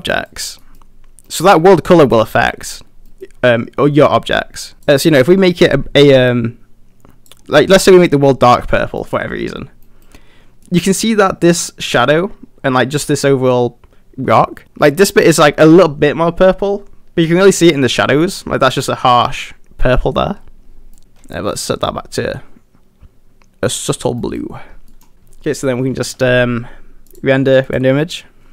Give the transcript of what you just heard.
objects. So that world color will affect your objects. So you know, if we make it like, let's say we make the world dark purple for whatever reason, you can see that this shadow and like just this overall rock, like this bit is like a little bit more purple, but you can really see it in the shadows. Like that's just a harsh purple there. Let's set that back to a subtle blue. Okay, so then we can just render image.